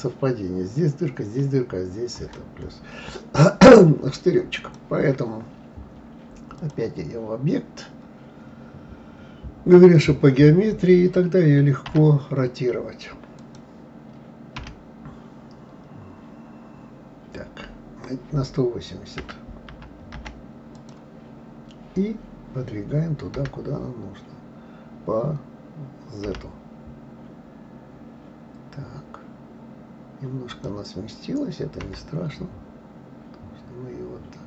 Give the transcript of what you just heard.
совпадение. Здесь дырка, а здесь это плюс штыречек. Поэтому опять я в объект. Говорю, что по геометрии, и тогда ее легко ротировать. Так, на 180. И подвигаем туда, куда нам нужно. По Z. Так. Немножко она сместилась, это не страшно. Потому что мы ее вот так.